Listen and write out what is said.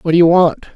What do you want?